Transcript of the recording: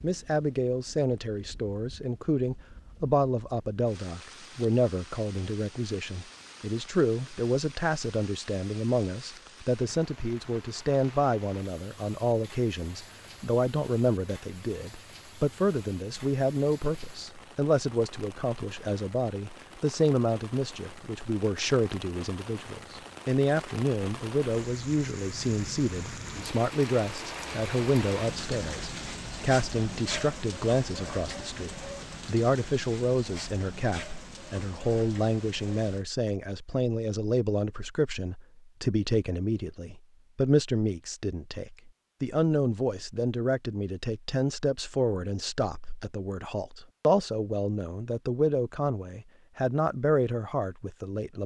Miss Abigail's sanitary stores, including a bottle of Opodeldoc, were never called into requisition. It is true, there was a tacit understanding among us that the centipedes were to stand by one another on all occasions, though I don't remember that they did. But further than this, we had no purpose, unless it was to accomplish as a body the same amount of mischief which we were sure to do as individuals. In the afternoon, the widow was usually seen seated, smartly dressed, at her window upstairs, casting destructive glances across the street, the artificial roses in her cap, and her whole languishing manner saying as plainly as a label on a prescription, "To be taken immediately." But Mr. Meeks didn't take. The unknown voice then directed me to take 10 steps forward and stop at the word halt. It was also well known that the widow Conway had not buried her heart with the late